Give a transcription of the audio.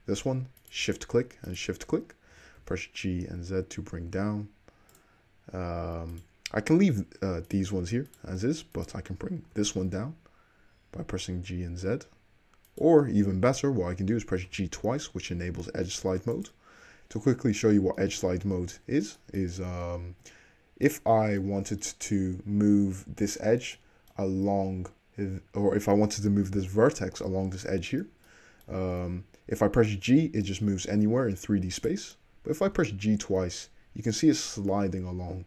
this one, shift click and shift click. Press G and Z to bring down. I can leave these ones here as is, but I can bring this one down by pressing G and Z. Or even better, what I can do is press G twice, which enables edge slide mode. To quickly show you what edge slide mode is if I wanted to move this edge along, or if I wanted to move this vertex along this edge here, if I press G, it just moves anywhere in 3D space. But if I press G twice, you can see it sliding along